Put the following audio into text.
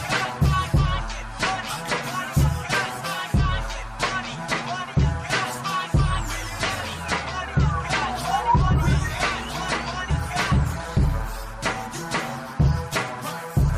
(no speech)